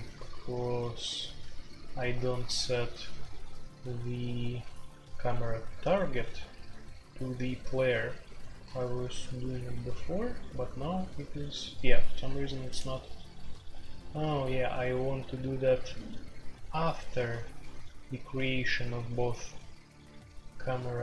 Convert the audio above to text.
because I don't set the camera target to the player. I was doing it before, but now it is, yeah, for some reason it's not. Oh yeah, I want to do that after the creation of both camera